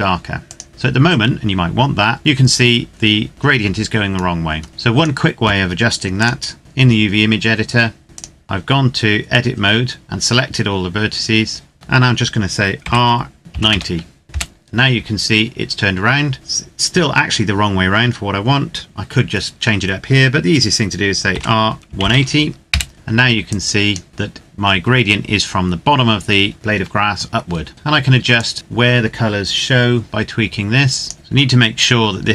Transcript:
darker. So at the moment, and you might want that, you can see the gradient is going the wrong way. So one quick way of adjusting that, in the UV image editor, I've gone to edit mode and selected all the vertices, and I'm just going to say R90. Now you can see it's turned around. It's still actually the wrong way around for what I want. I could just change it up here, but the easiest thing to do is say R180. And now you can see that my gradient is from the bottom of the blade of grass upward. And I can adjust where the colors show by tweaking this. So I need to make sure that this